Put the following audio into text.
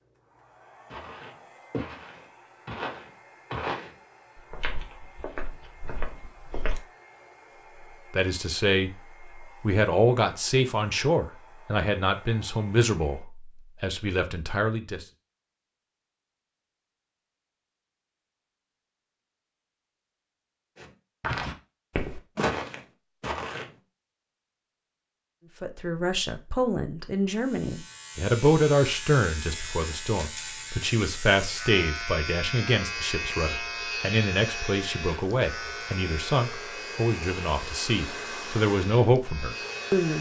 That is to say, we had all got safe on shore, and I had not been so miserable as to be left entirely destitute. Foot through Russia, Poland, and Germany. We had a boat at our stern just before the storm, but she was fast staved by dashing against the ship's rudder, and in the next place she broke away, and either sunk or was driven off to sea, so there was no hope from her.